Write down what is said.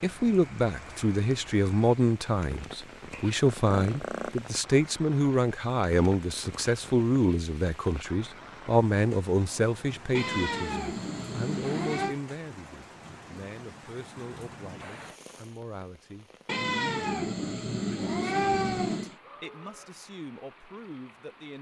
If we look back through the history of modern times, we shall find that the statesmen who rank high among the successful rulers of their countries are men of unselfish patriotism and almost invariably men of personal uprightness and morality. It must assume or prove that the